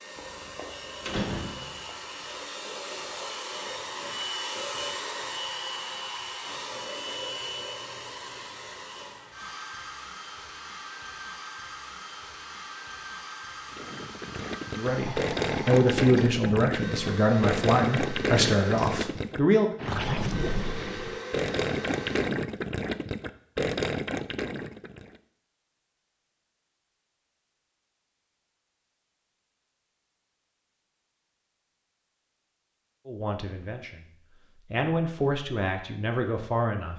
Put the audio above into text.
Ready. And with a few additional directions regarding my flying, I started off. The real... want of invention. And when forced to act, you never go far enough.